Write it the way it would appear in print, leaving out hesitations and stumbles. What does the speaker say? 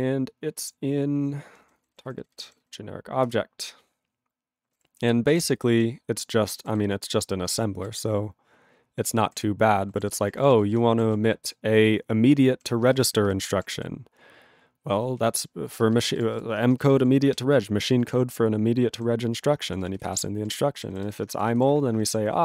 and it's in target generic object. And basically it's just, it's just an assembler, so it's not too bad, but it's like, oh, you want to emit a immediate to register instruction. Well, that's for M code immediate to reg, machine code for an immediate to reg instruction. Then you pass in the instruction. And if it's IMUL, then we say,